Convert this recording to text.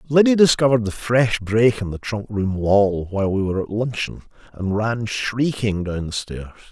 Liddy discovered the fresh break in the trunk room wall while we were at luncheon and ran shrieking down the stairs.